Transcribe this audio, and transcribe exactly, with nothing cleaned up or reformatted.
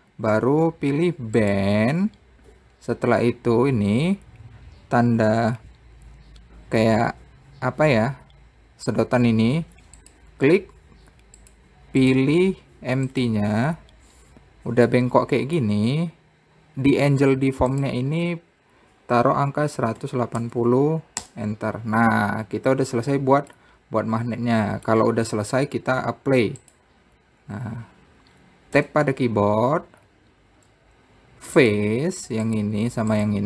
baru pilih band. Setelah itu ini tanda kayak apa ya, sedotan ini, klik, pilih empty-nya. Udah bengkok kayak gini, di angel deform-nya ini taruh angka seratus delapan puluh, enter. Nah, kita udah selesai buat buat magnetnya. Kalau udah selesai kita apply. Nah, tap pada keyboard, face yang ini sama yang ini.